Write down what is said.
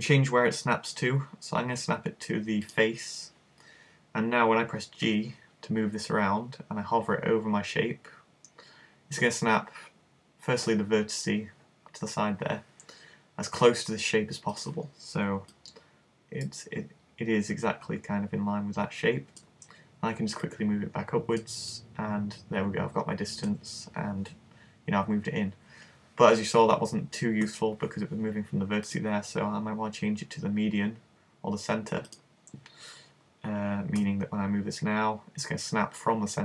change where it snaps to, so I'm going to snap it to the face. And now when I press G to move this around and I hover it over my shape, it's going to snap firstly the vertices to the side there, as close to the shape as possible. So it is exactly kind of in line with that shape. I can just quickly move it back upwards, and there we go, I've got my distance, and I've moved it in. But as you saw, that wasn't too useful because it was moving from the vertice there, so I might want to change it to the median or the centre, meaning that when I move this now, it's going to snap from the centre